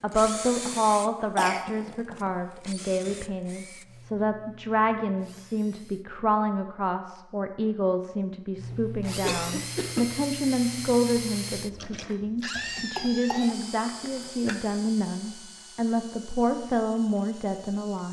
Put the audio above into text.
Above the hall, the rafters were carved and gaily painted, so that dragons seemed to be crawling across, or eagles seemed to be swooping down. The countryman scolded him for this proceeding. He treated him exactly as he had done the nun, and left the poor fellow more dead than alive.